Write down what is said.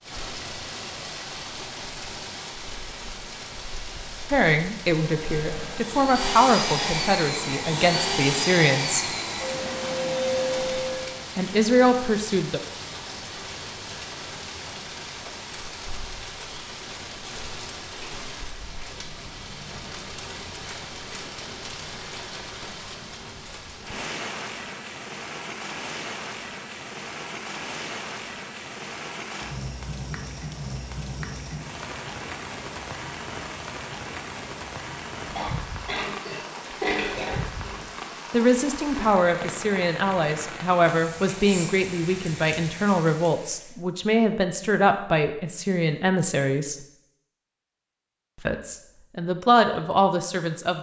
preparing, it would appear, to form a powerful confederacy against the Assyrians. And Israel pursued them. The resisting power of the Syrian allies, however, was being greatly weakened by internal revolts, which may have been stirred up by Assyrian emissaries, and the blood of all the servants of